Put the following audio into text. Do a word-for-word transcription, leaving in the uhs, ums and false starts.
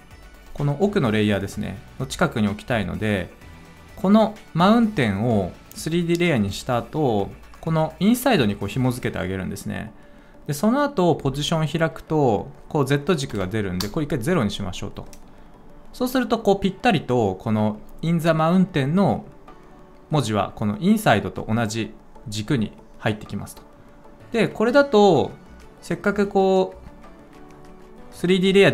この奥のレイヤーですねの近くに置きたいので、このマウンテンを スリーディー レイヤーにした後、このインサイドにこう紐付けてあげるんですね。でその後ポジションを開くとこう Z 軸が出るんで、これ一回ゼロにしましょうと。そうするとこうぴったりとこの In the Mountain の文字はこのインサイドと同じ軸に入ってきますと。でこれだとせっかくこう スリーディー レイヤー